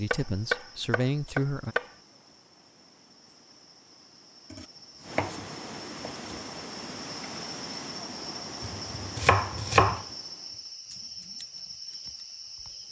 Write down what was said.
Tippins, surveying through her eyes.